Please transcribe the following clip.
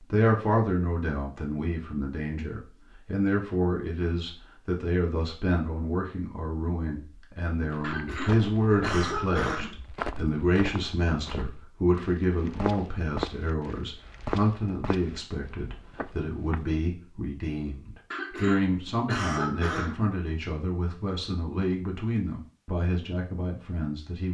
They are farther, no doubt, than we from the danger, and therefore it is that they are thus bent on working our ruin and their own. His word was pledged, and the gracious Master, who had forgiven all past errors, confidently expected that it would be redeemed. During some time they confronted each other with less than a league between them by his Jacobite friends that he